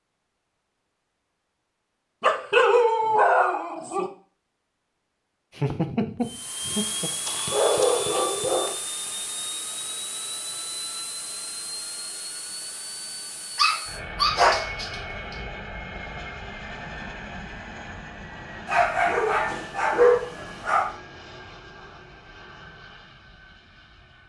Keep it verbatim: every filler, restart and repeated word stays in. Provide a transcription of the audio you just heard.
(no speech)